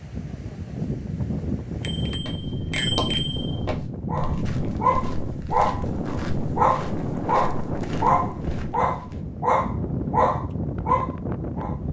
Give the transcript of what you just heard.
(no speech)